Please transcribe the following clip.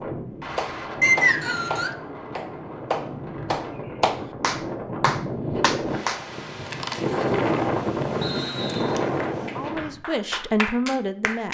Always wished and promoted the Mac.